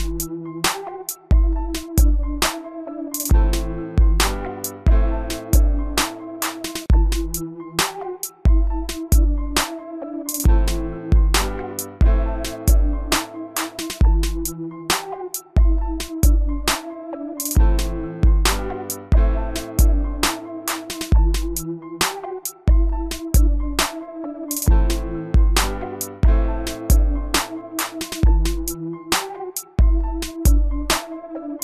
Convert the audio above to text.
(no speech)